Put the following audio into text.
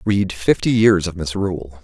Read 50 Years of Misrule.